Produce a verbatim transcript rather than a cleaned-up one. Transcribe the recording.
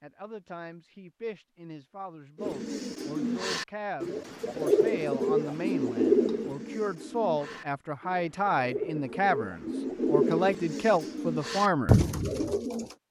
At other times he fished in his father's boat, or drove calves for sale on the mainland, or cured salt after high tide in the caverns, or collected kelp for the farmers.